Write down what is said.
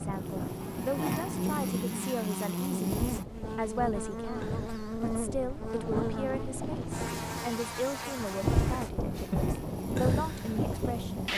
example, though he does try to conceal his uneasiness as well as he can. Still, it will appear in his face, and his ill humor will be clouded at times, though not in the expression of